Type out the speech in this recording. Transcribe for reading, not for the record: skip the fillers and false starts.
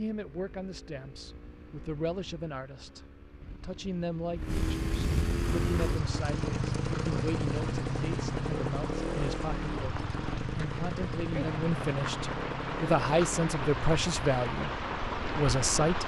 him at work on the stamps with the relish of an artist, touching them like pictures, looking at them sideways, putting weighty notes and dates and amounts in his pocketbook, and contemplating them when finished, with a high sense of their precious value, was a sight